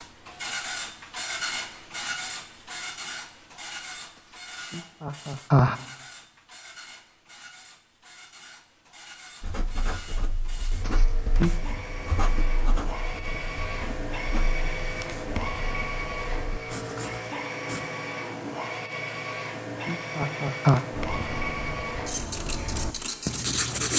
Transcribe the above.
Ah, ah,